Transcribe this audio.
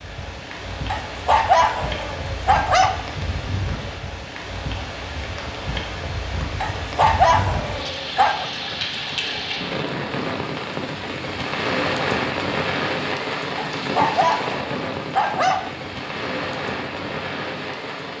(no speech)